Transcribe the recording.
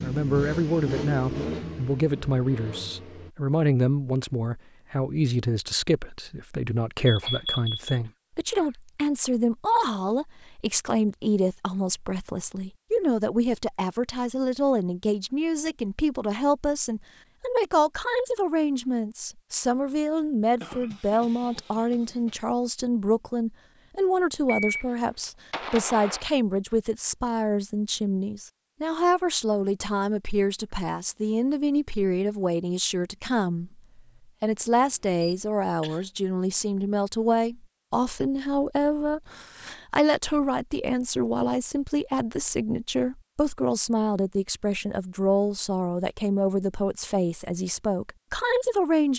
I remember every word of it now, and will give it to my readers, reminding them once more how easy it is to skip it if they do not care for that kind of thing. "But you don't answer them all," exclaimed Edith almost breathlessly. "You know that we have to advertise a little and engage music and people to help us and make all kinds of arrangements. Somerville, Medford, Belmont, Arlington, Charleston, Brooklyn, and 1 or 2 others perhaps, besides Cambridge with its spires and chimneys. Now, however slowly time appears to pass, the end of any period of waiting is sure to come, and its last days or hours generally seem to melt away. Often, however, I let her write the answer while I simply add the signature." Both girls smiled at the expression of droll sorrow that came over the poet's face as he spoke. "Kinds of arrangements